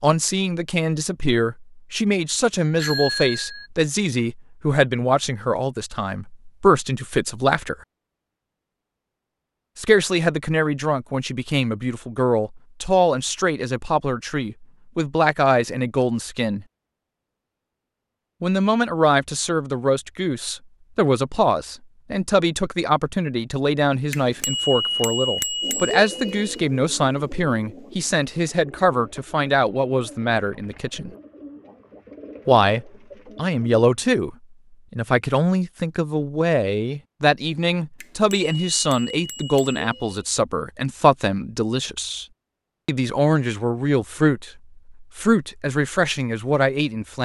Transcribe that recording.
On seeing the can disappear, she made such a miserable face that Zizi, who had been watching her all this time, burst into fits of laughter. Scarcely had the canary drunk when she became a beautiful girl, tall and straight as a poplar tree, with black eyes and a golden skin. When the moment arrived to serve the roast goose, there was a pause, and Tubby took the opportunity to lay down his knife and fork for a little. But as the goose gave no sign of appearing, he sent his head carver to find out what was the matter in the kitchen. "Why, I am yellow too, and if I could only think of a way..." That evening, Tubby and his son ate the golden apples at supper and thought them delicious. These oranges were real fruit as refreshing as what I ate in Flanders.